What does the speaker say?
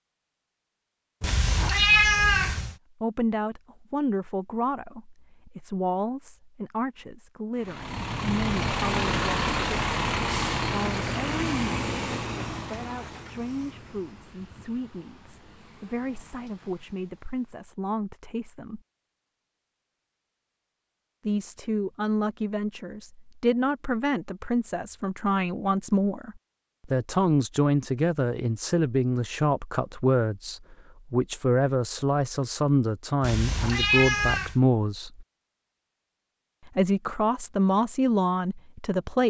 opened out a wonderful grotto, its walls and arches glittering with many-colored white crystals, while at every end were spread out strange fruits and sweetmeats, the very sight of which made the Princess long to taste them. These 2 unlucky ventures did not prevent the Princess from trying once more. Their tongues joined together in syllabing the sharp-cut words, which forever slice asunder time and the broad-backed moors. As he crossed the mossy lawn to the place